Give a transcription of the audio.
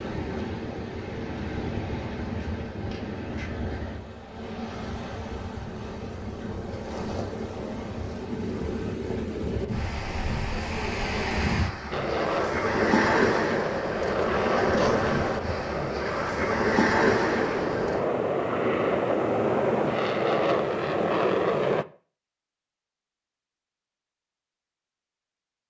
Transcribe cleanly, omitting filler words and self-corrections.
(no speech)